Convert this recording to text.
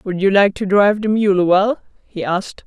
"Would you like to drive the mule well?" he asked.